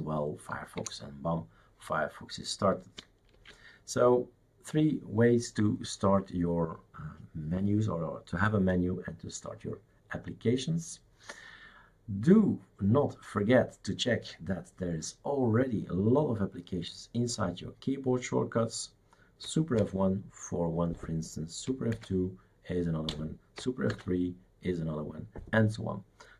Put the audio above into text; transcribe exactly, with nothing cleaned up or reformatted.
well, Firefox, and bam, Firefox is started. So three ways to start your uh, menus, or to have a menu and to start your applications. Do not forget to check that there is already a lot of applications inside your keyboard shortcuts. Super F one for one, for instance, Super F two is another one, Super F three is another one, and so on.